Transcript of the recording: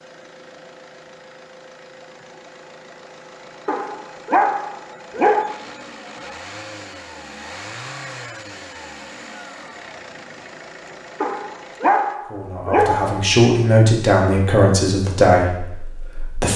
After having shortly noted down the occurrences of the day,